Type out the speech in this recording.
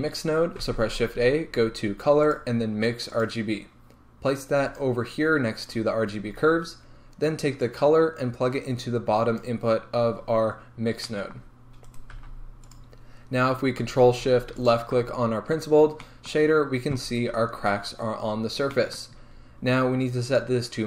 Mix node, so press Shift A, go to Color, and then Mix RGB. Place that over here next to the RGB curves, then take the color and plug it into the bottom input of our mix node. Now if we Control Shift left click on our principled shader, we can see our cracks are on the surface. Now we need to set this to